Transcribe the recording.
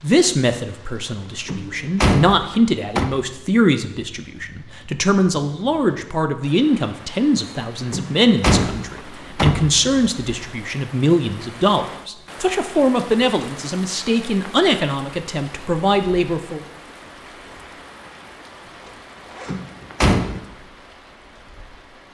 This method of personal distribution, not hinted at in most theories of distribution, determines a large part of the income of tens of thousands of men in this country, and concerns the distribution of millions of dollars. Such a form of benevolence is a mistaken, uneconomic attempt to provide labor for